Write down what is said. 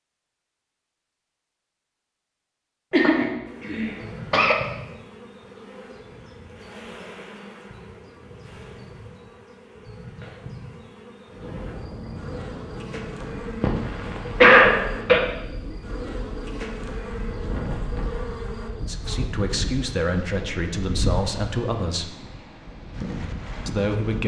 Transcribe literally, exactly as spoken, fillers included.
Seek to excuse their own treachery to themselves and to others, as though he were